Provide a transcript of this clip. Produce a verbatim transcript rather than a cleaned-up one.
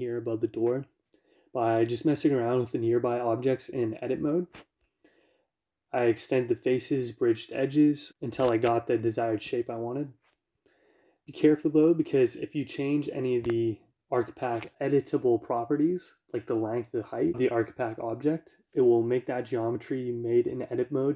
here above the door by just messing around with the nearby objects in edit mode. I extend the faces, bridged edges until I got the desired shape I wanted. Be careful though, because if you change any of the Archipack editable properties, like the length, the height of the Archipack object, it will make that geometry made in edit mode